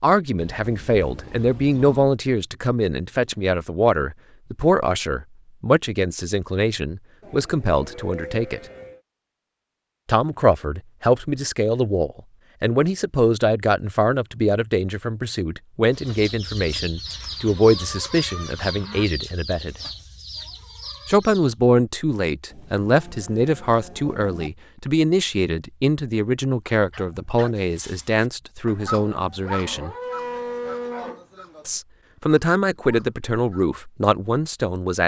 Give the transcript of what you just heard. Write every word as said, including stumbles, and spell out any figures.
argument having failed, and there being no volunteers to come in and fetch me out of the water, the poor usher, much against his inclination, was compelled to undertake it. Tom Crawford helped me to scale the wall, and when he supposed I had gotten far enough to be out of danger from pursuit, went and gave information to avoid the suspicion of having aided and abetted. Chopin was born too late and left his native hearth too early to be initiated into the original character of the Polonaise as danced through his own observation. From the time I quitted the paternal roof, not one stone was